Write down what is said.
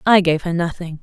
I gave her nothing.